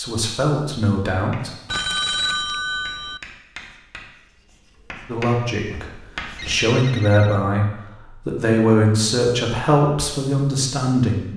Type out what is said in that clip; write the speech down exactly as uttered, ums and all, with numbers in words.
'Twas felt, no doubt. The logic, showing thereby that they were in search of helps for the understanding.